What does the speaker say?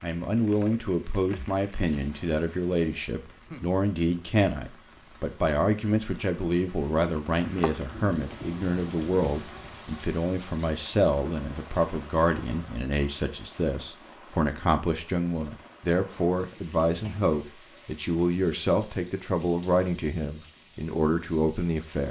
I am unwilling to oppose my opinion to that of your ladyship, nor indeed can I, but by arguments which I believe will rather rank me as a hermit ignorant of the world, and fit only for my cell, than as a proper guardian, in an age such as this, for an accomplished young woman. Therefore advise and hope that you will yourself take the trouble of writing to him, in order to open the affair.